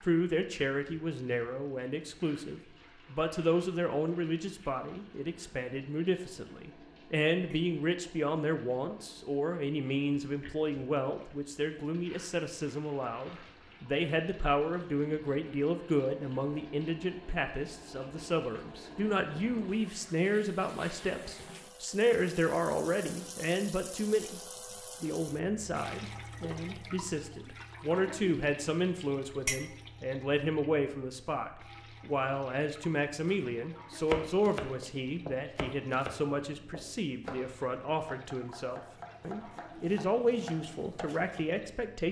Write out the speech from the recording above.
True, their charity was narrow and exclusive, but to those of their own religious body it expanded munificently, and being rich beyond their wants, or any means of employing wealth which their gloomy asceticism allowed, they had the power of doing a great deal of good among the indigent papists of the suburbs. Do not you weave snares about my steps? Snares there are already, and but too many. The old man sighed, and desisted. One or two had some influence with him, and led him away from the spot, while as to Maximilian, so absorbed was he that he had not so much as perceived the affront offered to himself. It is always useful to rack the expectation